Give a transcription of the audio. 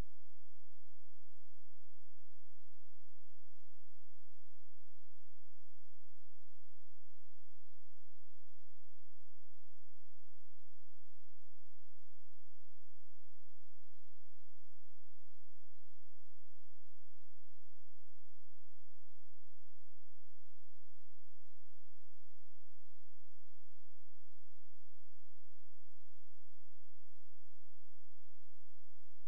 (no speech)